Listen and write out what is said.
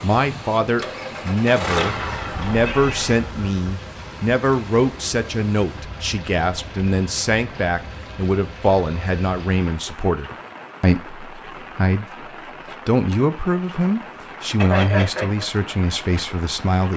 My father never wrote such a note, she gasped, and then sank back and would have fallen had not Raymond supported her. Don't you approve of him? She went on hastily, searching his face for the smile that